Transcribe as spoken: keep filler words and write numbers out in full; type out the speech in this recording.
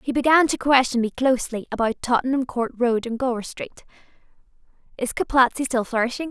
He began to question me closely about Tottenham Court Road and Gower Street. "Is Kaplazzi still flourishing?"